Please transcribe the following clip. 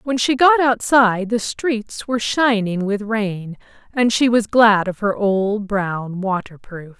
When she got outside, the streets were shining with rain, and she was glad of her old brown waterproof.